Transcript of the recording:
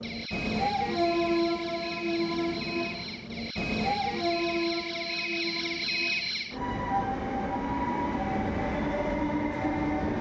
(no speech)